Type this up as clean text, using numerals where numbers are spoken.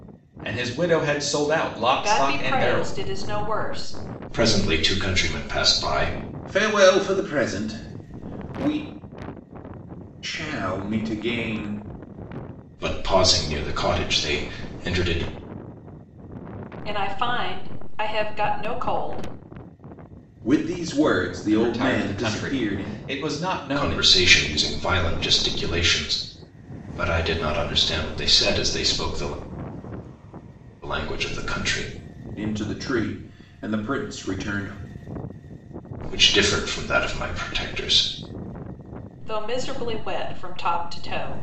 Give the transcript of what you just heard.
And his widow had sold out, lock, stock, and barrel. It is no worse. Presently 2 countrymen passed by. Farewell for the present. We shall meet again. But pausing near the cottage, they entered it. And I find I have got no cold. With these words, the old man disappeared. It was not known. Conversation using violent gesticulations, but I did not understand what they said as they spoke the language of the country. Into the tree, and the prince returned, which differed from that of my protectors. Though miserably wet from top to toe.